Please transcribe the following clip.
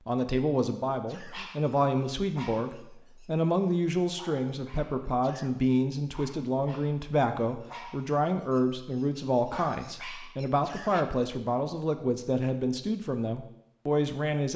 On the table was a Bible, and a volume of Swedenborg, and among the usual strings of pepper pods and beans and twisted long green tobacco were drying herbs and roots of all kinds, and about the fireplace were bottles of liquids that had been stewed from them. The boys ran as